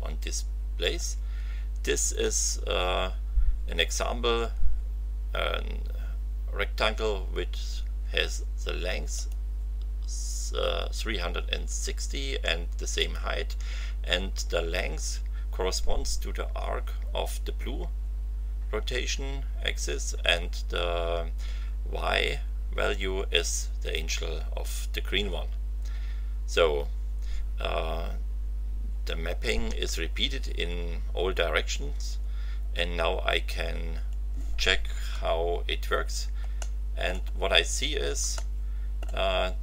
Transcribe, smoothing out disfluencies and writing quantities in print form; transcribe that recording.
on displays. This is an example, a rectangle which has the length 360 and the same height, and the length corresponds to the arc of the blue rotation axis, and the y value is the angel of the green one. So the mapping is repeated in all directions, and now I can check how it works. And what I see is